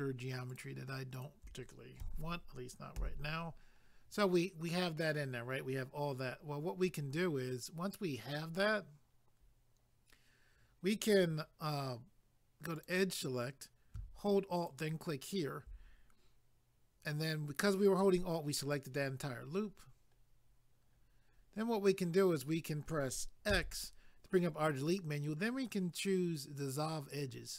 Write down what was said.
geometry that I don't particularly want, at least not right now. So we have that in there, right? We have all that. Well, what we can do is, once we have that, we can go to Edge Select, hold Alt, then click here. And then because we were holding Alt, we selected that entire loop. Then what we can do is we can press X to bring up our delete menu. Then we can choose dissolve edges.